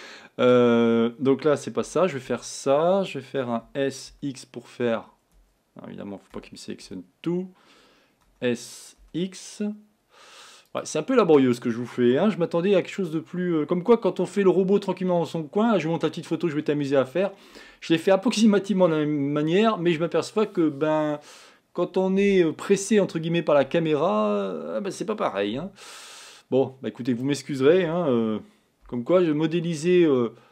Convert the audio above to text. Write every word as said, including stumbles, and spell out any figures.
Euh, donc là, c'est pas ça. Je vais faire ça. Je vais faire un S X pour faire... Alors, évidemment, il ne faut pas qu'il me sélectionne tout. S X. Ouais, c'est un peu laborieux ce que je vous fais. Hein. Je m'attendais à quelque chose de plus... Euh, comme quoi, quand on fait le robot tranquillement dans son coin, là, je vous montre la petite photo que je vais t'amuser à faire. Je l'ai fait approximativement de la même manière, mais je m'aperçois que ben, quand on est pressé entre guillemets par la caméra, euh, ben, c'est pas pareil. Hein. Bon, bah, écoutez, vous m'excuserez. Hein, euh, comme quoi, je modélisais... Euh,